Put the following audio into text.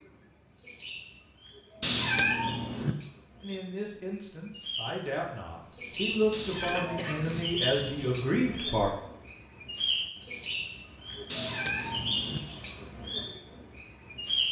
In this instance, I doubt not, he looks upon the enemy as the aggrieved party.